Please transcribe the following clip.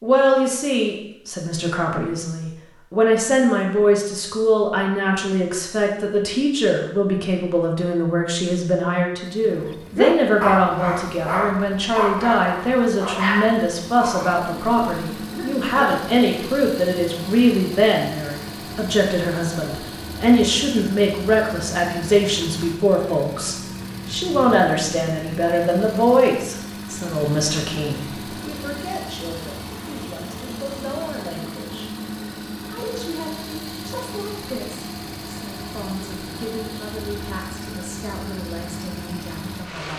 Well, you see, said Mr. Cropper easily, when I send my boys to school, I naturally expect that the teacher will be capable of doing the work she has been hired to do. They never got on well together, and when Charlie died, there was a tremendous fuss about the property. You haven't any proof that it is really them, Mary, objected her husband, and you shouldn't make reckless accusations before folks. She won't understand any better than the boys, said old Mr. King. You forget, children. These young people know our language. I wish we had just like this, said Phronsie, giving motherly pats to the stout little legs hanging down from her